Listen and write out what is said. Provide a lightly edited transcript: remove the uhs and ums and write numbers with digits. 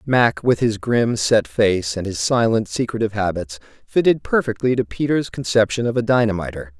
Mac, with his grim, set face and his silent, secretive habits, fitted perfectly to Peter's conception of a dynamiter.